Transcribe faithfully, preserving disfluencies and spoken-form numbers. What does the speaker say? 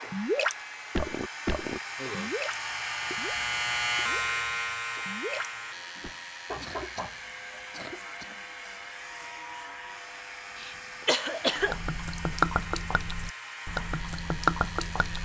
(no speech)